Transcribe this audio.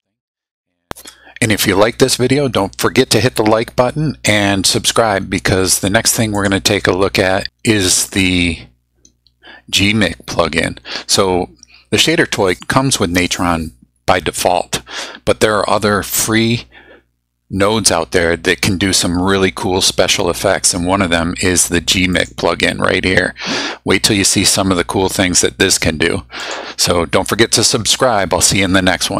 And if you like this video, don't forget to hit the like button and subscribe, because the next thing we're going to take a look at is the GMIC plugin. So the Shader Toy comes with Natron by default, but there are other free nodes out there that can do some really cool special effects, and one of them is the GMIC plugin right here. Wait till you see some of the cool things that this can do. So don't forget to subscribe. I'll see you in the next one.